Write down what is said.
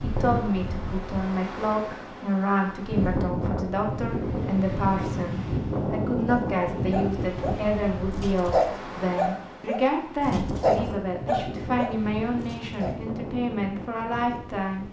He told me to put on my cloak and run to Kimberton for the doctor and the parson. I could not guess the use that either would be of them. Regard that, Elizabeth, I should find in my own nation entertainment for a lifetime.